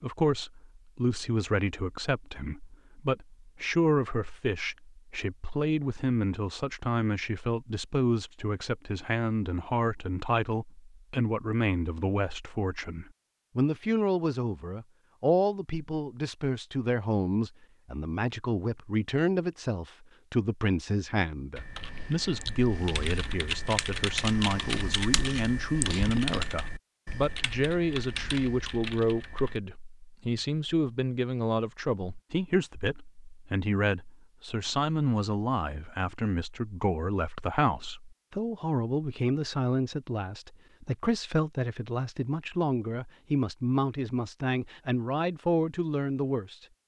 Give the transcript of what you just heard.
Of course, Lucy was ready to accept him, but, sure of her fish, she played with him until such time as she felt disposed to accept his hand and heart and title, and what remained of the West fortune. When the funeral was over, all the people dispersed to their homes, and the magical whip returned of itself to the prince's hand. Mrs. Gilroy, it appears, thought that her son Michael was really and truly in America. But Jerry is a tree which will grow crooked. He seems to have been giving a lot of trouble. Here's the bit. And he read, Sir Simon was alive after Mr. Gore left the house. So horrible became the silence at last that Chris felt that if it lasted much longer he must mount his Mustang and ride forward to learn the worst.